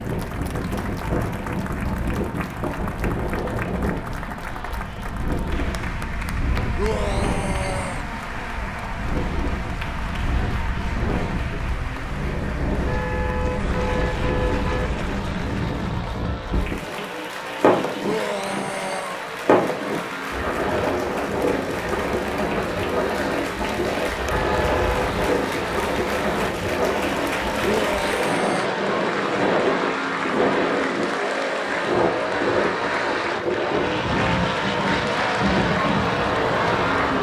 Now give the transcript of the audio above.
(no speech)